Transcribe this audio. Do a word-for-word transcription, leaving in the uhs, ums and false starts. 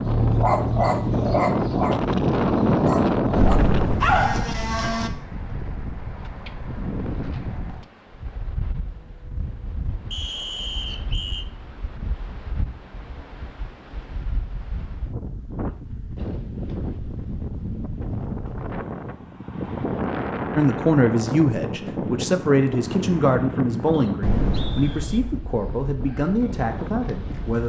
turned the corner of his yew hedge, which separated his kitchen garden from his bowling green, when he perceived that Corporal had begun the attack without him, whether